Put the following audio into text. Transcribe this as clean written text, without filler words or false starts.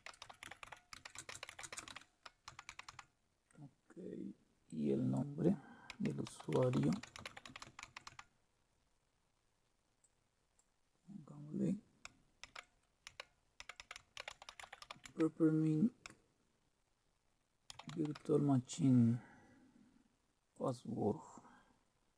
Ok, y el nombre del usuario. Pongámosle Peppermint Virtual Machine Password.